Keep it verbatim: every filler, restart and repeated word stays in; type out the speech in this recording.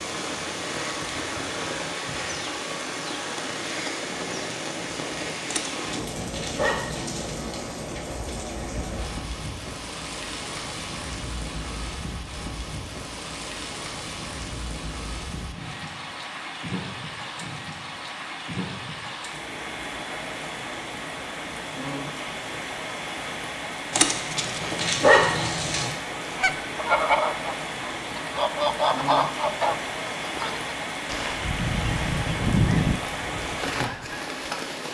(no speech)